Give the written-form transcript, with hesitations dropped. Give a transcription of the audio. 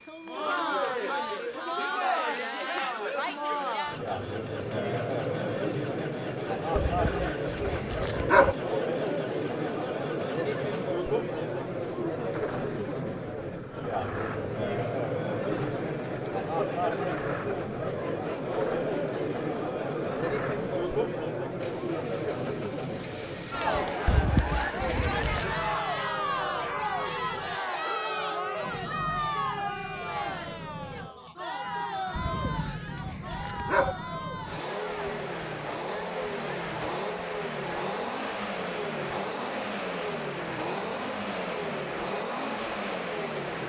Come on.